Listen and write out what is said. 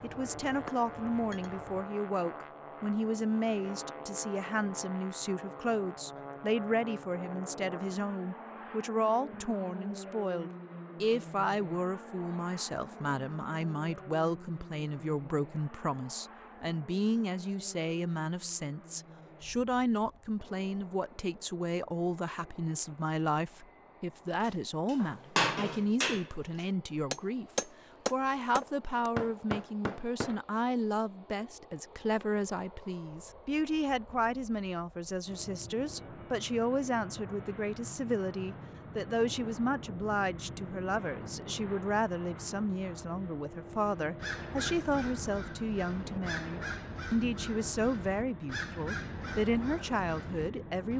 It was 10 o'clock in the morning before he awoke, when he was amazed to see a handsome new suit of clothes laid ready for him instead of his own, which were all torn and spoiled. "If I were a fool myself, madam, I might well complain of your broken promise, and being, as you say, a man of sense, should I not complain of what takes away all the happiness of my life? If that is all, madam, I can easily put an end to your grief, for I have the power of making the person I love best as clever as I please." Beauty had quite as many offers as her sisters, but she always answered with the greatest civility that though she was much obliged to her lovers, she would rather live some years longer with her father, as she thought herself too young to marry. Indeed, she was so very beautiful that in her childhood every